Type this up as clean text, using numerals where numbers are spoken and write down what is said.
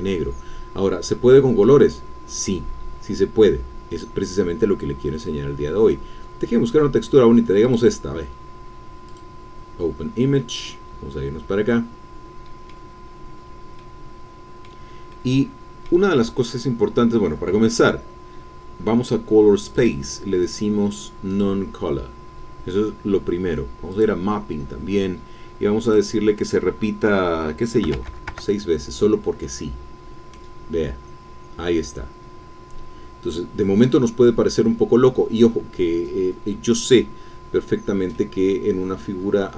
negro. Ahora, ¿se puede con colores? Sí, sí se puede. Es precisamente lo que le quiero enseñar el día de hoy. Déjenme buscar una textura bonita, digamos esta, ¿ve? Open Image, vamos a irnos para acá. Y una de las cosas importantes, bueno, para comenzar, vamos a Color Space, le decimos Non-Color. Eso es lo primero. Vamos a ir a Mapping también y vamos a decirle que se repita, qué sé yo, 6 veces, solo porque sí. Vea, ahí está. Entonces, de momento nos puede parecer un poco loco. Y ojo, que yo sé perfectamente que en una figura